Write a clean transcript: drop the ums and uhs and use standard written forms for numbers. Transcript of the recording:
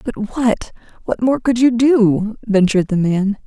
"But what more could you do?" ventured the man.